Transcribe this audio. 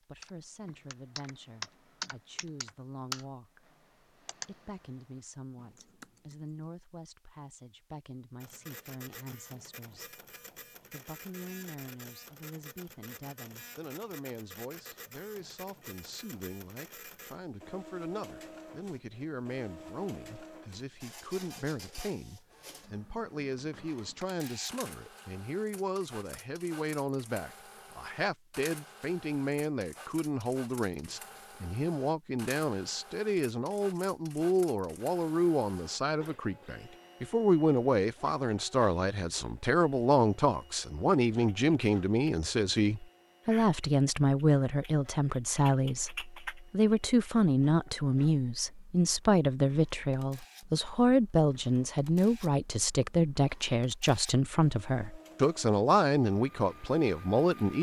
But for a center of adventure, I'd choose the Long Walk. It beckoned me somewhat, as the Northwest Passage beckoned my seafaring ancestors, the buccaneering mariners of Elizabethan Devon. Then another man's voice, very soft and soothing, like trying to comfort another. Then we could hear a man groaning, as if he couldn't bear the pain, and partly as if he was trying to smother it. And here he was with a heavy weight on his back, a half-dead, fainting man that couldn't hold the reins, and him walking down as steady as an old mountain bull or a wallaroo on the side of a creek bank. Before we went away, Father and Starlight had some terrible long talks, and one evening Jim came to me and says he, I laughed against my will at her ill-tempered sallies. They were too funny not to amuse, in spite of their vitriol. Those horrid Belgians had no right to stick their deck chairs just in front of her. Hooks and a line, and we caught plenty of mullet and